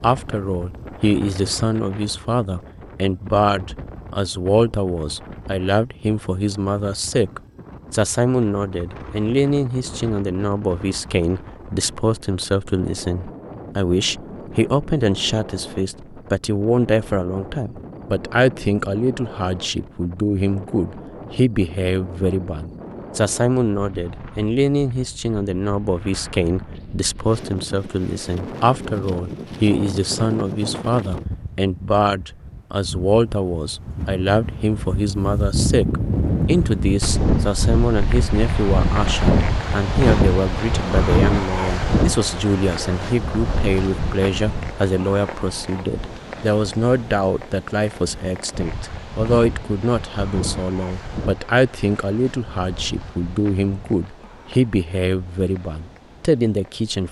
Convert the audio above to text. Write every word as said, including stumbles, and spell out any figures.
After all, he is the son of his father, and bad as Walter was, I loved him for his mother's sake." Sir Simon nodded, and leaning his chin on the knob of his cane, disposed himself to listen. "I wish." He opened and shut his fist, "but he won't die for a long time. But I think a little hardship will do him good. He behaved very bad." Sir Simon nodded, and leaning his chin on the knob of his cane, disposed himself to listen. "After all, he is the son of his father, and bad as Walter was, I loved him for his mother's sake." Into this, Sir Simon and his nephew were ushered, and here they were greeted by the young lawyer. This was Julius, and he grew pale with pleasure as the lawyer proceeded. There was no doubt that life was extinct, although it could not have been so long. "But I think a little hardship will do him good. He behaved very bad." Seated in the kitchen